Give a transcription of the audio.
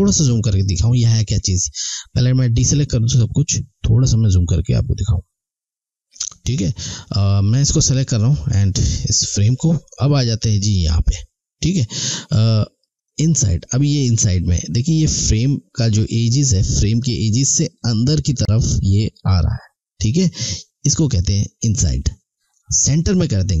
थोड़ा सा जूम करके दिखाऊं यह है क्या चीज। पहले मैं डीसेलेक्ट करूं सब कुछ, थोड़ा सा मैं जूम करके आपको दिखाऊं। ठीक है, मैं इसको सेलेक्ट कर रहा हूं एंड इस फ्रेम को अब आ जाते हैं जी यहाँ पे। ठीक है, इनसाइड, अब ये इनसाइड में देखिए ये फ्रेम का जो एजेस है, फ्रेम के एजेस से अंदर की तरफ ये आ रहा है। ठीक है, इसको कहते हैं इनसाइड। सेंटर में कर देंगे